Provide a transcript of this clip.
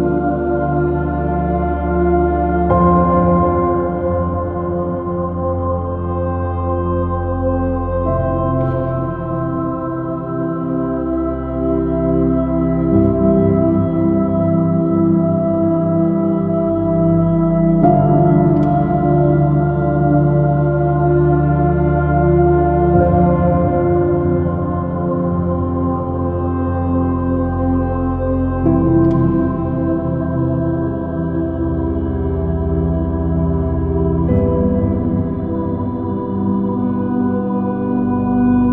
(no speech)